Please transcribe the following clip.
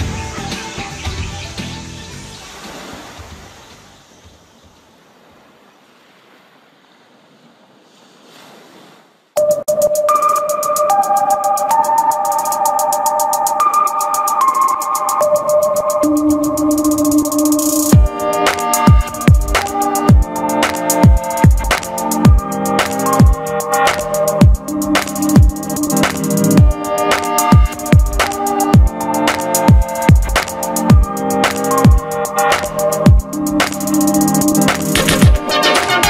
(no speech)